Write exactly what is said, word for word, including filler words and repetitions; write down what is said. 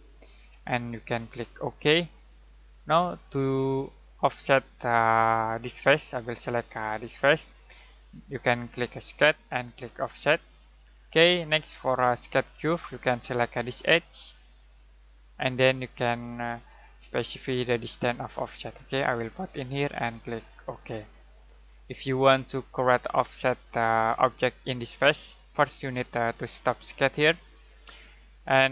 and you can click OK. Now to offset uh, this face, I will select uh, this face. You can click sketch and click offset. Okay, next for a uh, sketch curve, you can select uh, this edge, and then you can uh, specify the distance of offset. Okay, I will put in here and click OK. If you want to correct offset uh, object in this face, first you need uh, to stop sketch here, and